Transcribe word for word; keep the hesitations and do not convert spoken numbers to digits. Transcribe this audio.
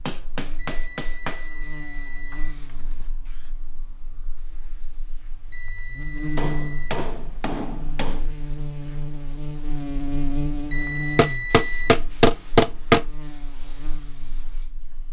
(no speech)